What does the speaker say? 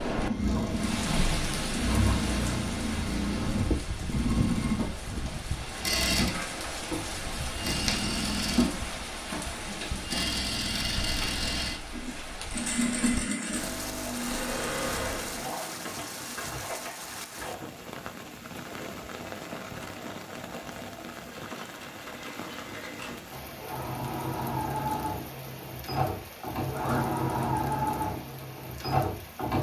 (no speech)